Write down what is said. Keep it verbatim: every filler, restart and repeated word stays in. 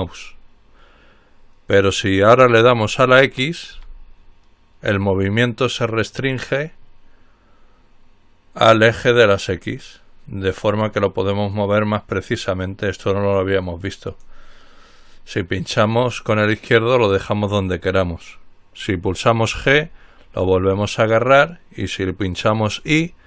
mouse. Pero si ahora le damos a la X, el movimiento se restringe al eje de las X, de forma que lo podemos mover más precisamente. Esto no lo habíamos visto. Si pinchamos con el izquierdo lo dejamos donde queramos. Si pulsamos G lo volvemos a agarrar, y si pinchamos Y